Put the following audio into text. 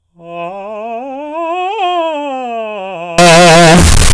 (no speech)